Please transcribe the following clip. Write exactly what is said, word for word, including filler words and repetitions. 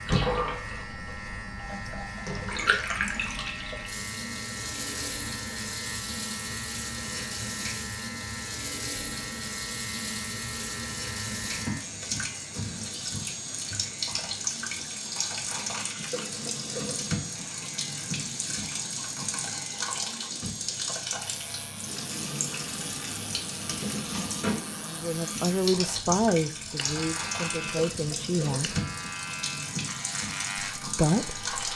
I have utterly despised the rude, simple playthings she had. But